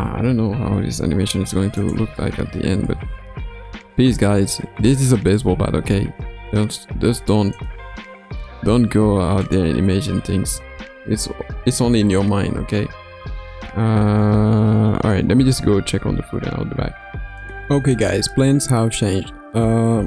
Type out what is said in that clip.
I don't know how this animation is going to look like at the end, but please guys, this is a baseball bat, okay? Just don't go out there and imagine things. It's only in your mind, okay? Alright, let me just go check on the food and I'll be back. Okay guys, plans have changed.